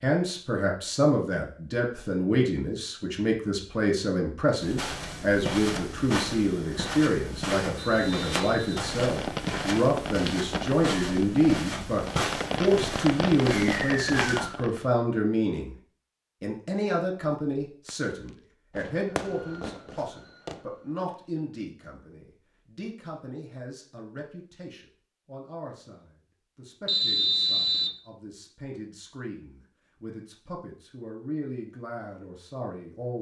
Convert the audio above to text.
Hence, perhaps some of that depth and weightiness which make this play so impressive, as with the true seal of experience, like a fragment of life itself, rough and disjointed indeed, but forced to yield in places its profounder meaning. In any other company, certainly. At headquarters, possibly, but not in D Company. D Company has a reputation. On our side, the spectator's side of this painted screen, with its puppets who are really glad or sorry all